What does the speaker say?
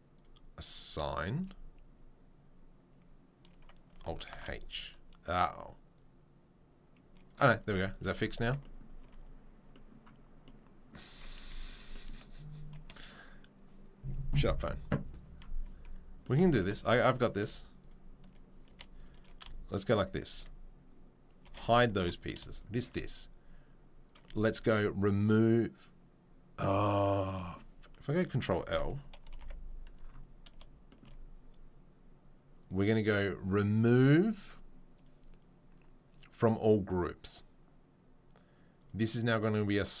assign Alt H. Uh-oh. Oh no, there we go. Is that fixed now? Shut up, phone. We can do this. I've got this. Let's go like this. Hide those pieces. This. Let's go remove. Oh, if I go Control L, we're going to go remove from all groups. This is now going to be a